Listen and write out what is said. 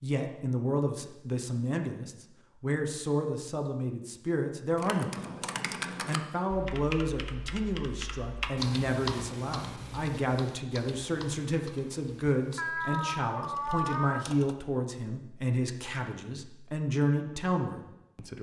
Yet, in the world of the somnambulists, where soar the sublimated spirits, there are no gods, and foul blows are continually struck and never disallowed. I gathered together certain certificates of goods and chattels, pointed my heel towards him and his cabbages, and journeyed townward.